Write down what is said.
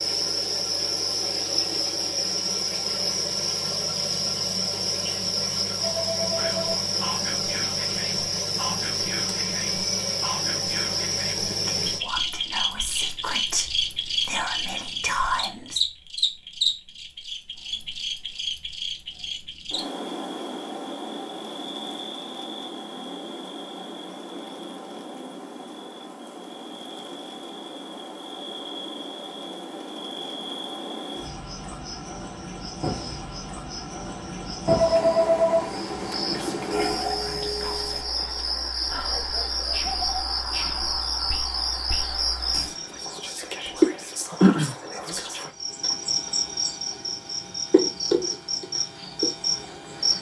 (no speech)